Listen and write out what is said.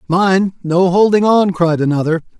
"Mine, no holding on," cried another.